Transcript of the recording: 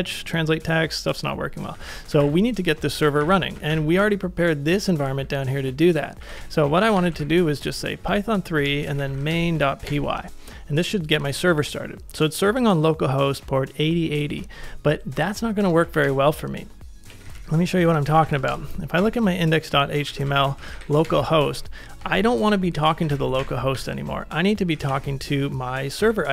translate tags, stuff's not working well. So we need to get this server running, and we already prepared this environment down here to do that. So what I wanted to do was just say Python 3 and then main.py. And this should get my server started. So it's serving on localhost port 8080, but that's not going to work very well for me. Let me show you what I'm talking about. If I look at my index.html localhost, I don't want to be talking to the localhost anymore. I need to be talking to my server